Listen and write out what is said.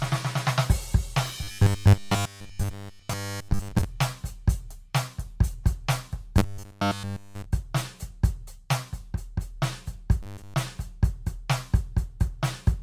(no speech)